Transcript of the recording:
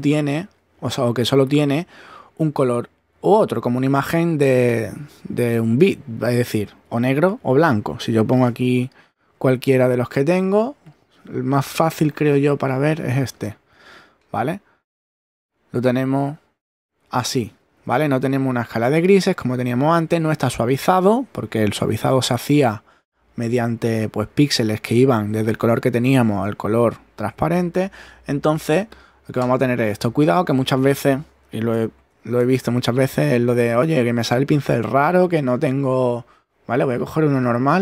tiene, o que solo tiene un color u otro, como una imagen de un bit, es decir, o negro o blanco. Si yo pongo aquí cualquiera de los que tengo, el más fácil creo yo para ver es este, ¿vale? Lo tenemos así, ¿vale? No tenemos una escala de grises como teníamos antes, no está suavizado, porque el suavizado se hacía mediante pues píxeles que iban desde el color que teníamos al color transparente. Entonces lo que vamos a tener es esto. Cuidado que muchas veces, y lo he visto muchas veces, es lo de, oye, que me sale el pincel raro, que no tengo, ¿vale? Voy a coger uno normal.